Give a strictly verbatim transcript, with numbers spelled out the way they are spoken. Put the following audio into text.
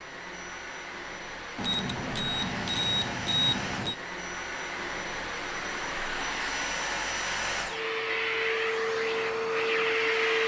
(no speech)